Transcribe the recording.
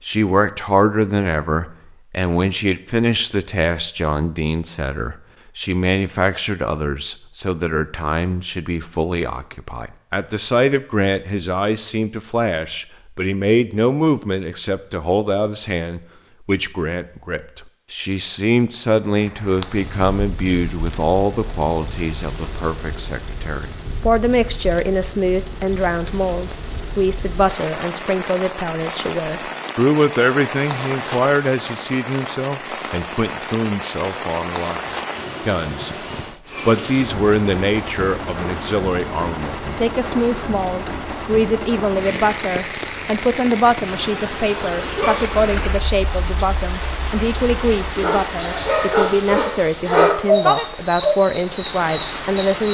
She worked harder than ever, and when she had finished the task John Dean set her, she manufactured others so that her time should be fully occupied. At the sight of Grant, his eyes seemed to flash, but he made no movement except to hold out his hand, which Grant gripped. She seemed suddenly to have become imbued with all the qualities of a perfect secretary. Pour the mixture in a smooth and round mold, greased with butter and sprinkled with powdered sugar. Through with everything? He inquired as he seated himself, and Quint threw himself on the locker. Guns. But these were in the nature of an auxiliary armament. Take a smooth mold, grease it evenly with butter, and put on the bottom a sheet of paper cut according to the shape of the bottom, and equally greased with butter. It will be necessary to have a tin box about 4 inches wide and a little